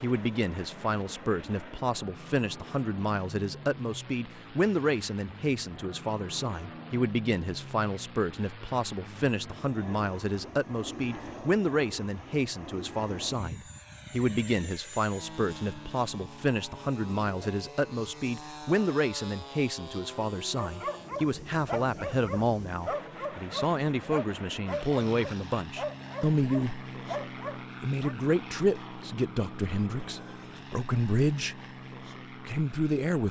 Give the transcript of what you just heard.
He would begin his final spurt and, if possible, finish the 100 miles at his utmost speed, win the race, and then hasten to his father's side. He would begin his final spurt and, if possible, finish the 100 miles at his utmost speed, win the race, and then hasten to his father's side. He would begin his final spurt and, if possible, finish the 100 miles at his utmost speed, win the race, and then hasten to his father's side. He was half a lap ahead of them all now, but he saw Andy Foger's machine pulling away from the bunch. "Tell me, you made a great trip to get Dr. Hendricks. Broken bridge. Came through the air with